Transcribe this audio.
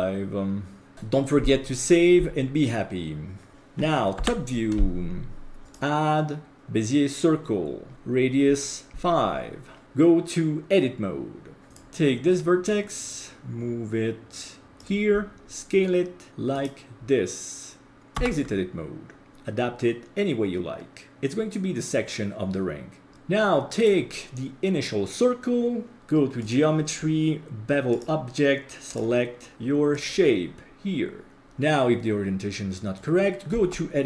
Don't forget to save and be happy. Now, top view. Add Bezier circle, radius 5. Go to edit mode. Take this vertex, move it here, scale it like this. Exit edit mode. Adapt it any way you like. It's going to be the section of the ring. Now take the initial circle, go to geometry, bevel object, select your shape here. Now if the orientation is not correct, go to edit